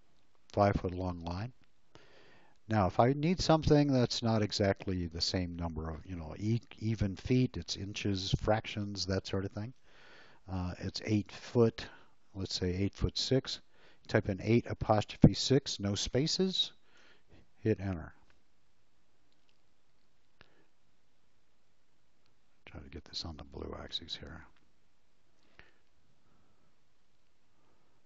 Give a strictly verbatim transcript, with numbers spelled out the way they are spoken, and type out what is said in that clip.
five foot long line. Now, if I need something that's not exactly the same number of, you know, e even feet, it's inches, fractions, that sort of thing. Uh, it's eight foot, let's say eight foot six. Type in eight apostrophe six, no spaces, hit enter. Try to get this on the blue axis here.